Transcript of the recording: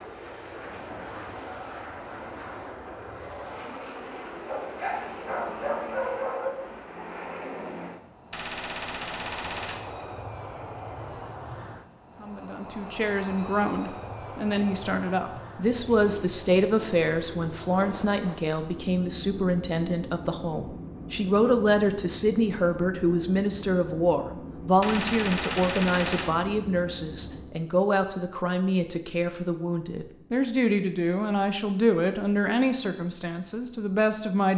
On 2 chairs and groaned, and then he started up. This was the state of affairs when Florence Nightingale became the superintendent of the home. She wrote a letter to Sidney Herbert, who was Minister of War, volunteering to organize a body of nurses and go out to the Crimea to care for the wounded. There's duty to do, and I shall do it under any circumstances to the best of my